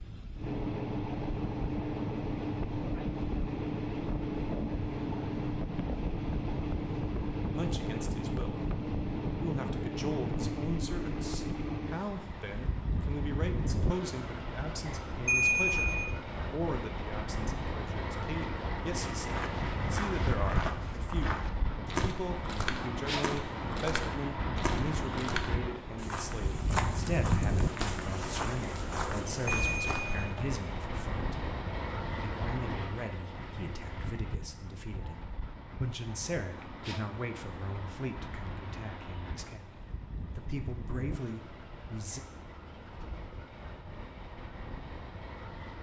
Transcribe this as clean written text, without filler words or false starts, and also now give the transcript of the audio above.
Much against his will. He will have to cajole his own servants. How, then, can we be right in supposing that the absence of pain is pleasure, or that the absence of pleasure is pain? Yes, he said, see that there are a few. Simple, and speaking generally, the best of them is miserably degraded and enslaved. Instead of having been about surrender, Belisarius was preparing his men for flight, and when they were ready, he attacked Vitiges and defeated him. But Genseric did not wait for the Roman fleet to come to attack him in his camp. The people bravely